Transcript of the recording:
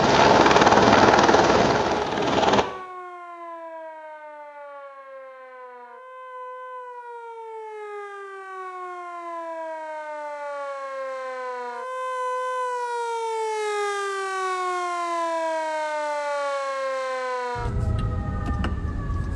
(no speech)